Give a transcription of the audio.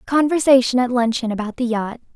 Conversation at luncheon about the yacht.